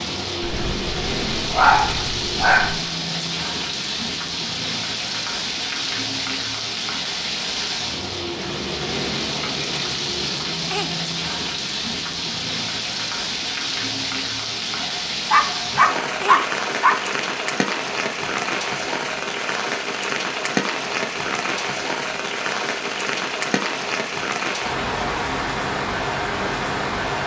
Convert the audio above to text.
(no speech)